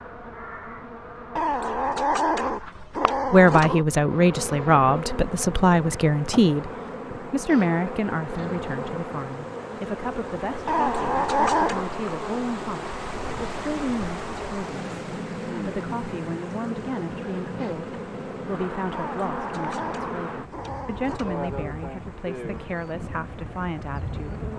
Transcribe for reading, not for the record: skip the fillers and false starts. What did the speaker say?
whereby he was outrageously robbed, but the supply was guaranteed, Mr. Merrick and Arthur returned to the farm. If a cup of the best coffee was placed on the table boiling hot, it would still remain its fragrance, but the coffee, when warmed again after being cold, will be found to have lost most of its flavor. The gentlemanly bearing had replaced the careless, half-defiant attitude